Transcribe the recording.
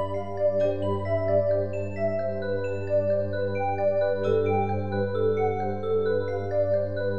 (no speech)